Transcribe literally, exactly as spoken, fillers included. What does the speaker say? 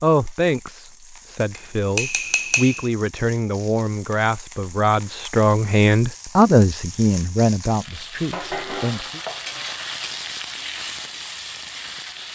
"Oh, thanks," said Phil, weakly returning the warm grasp of Rod's strong hand. Others again ran about the streets. And